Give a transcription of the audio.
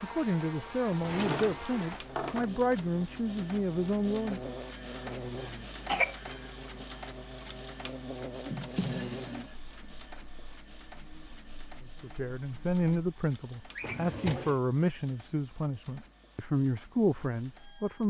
According to the ceremony of their printed, my bridegroom chooses me of his own will. Prepared and sent in to the principal, asking for a remission of Sue's punishment. From your school friends, but from